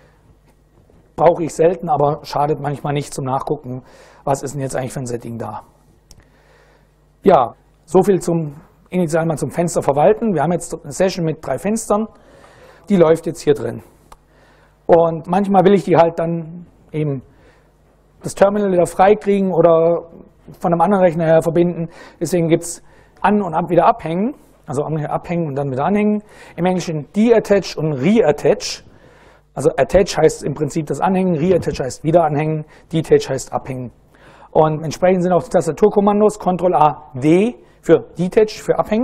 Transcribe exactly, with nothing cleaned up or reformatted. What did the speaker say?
Brauche ich selten, aber schadet manchmal nicht zum Nachgucken, was ist denn jetzt eigentlich für ein Setting da. Ja, so viel zum initial mal zum Fenster verwalten. Wir haben jetzt eine Session mit drei Fenstern, die läuft jetzt hier drin. Und manchmal will ich die halt dann eben das Terminal wieder freikriegen oder von einem anderen Rechner her verbinden. Deswegen gibt es an- und ab wieder abhängen, also abhängen und dann wieder anhängen. Im Englischen de-attach und re-attach. Also attach heißt im Prinzip das Anhängen, re-attach heißt wieder anhängen, detach heißt abhängen. Und entsprechend sind auch die Tastaturkommandos Ctrl A D für detach, für abhängen.